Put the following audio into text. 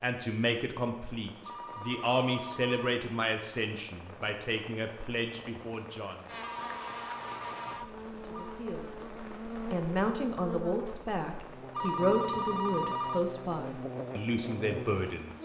And to make it complete, the army celebrated my ascension by taking a pledge before John. And mounting on the wolf's back, he rode to the wood close by, loosing their burdens.